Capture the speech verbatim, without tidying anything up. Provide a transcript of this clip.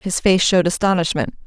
His face showed astonishment.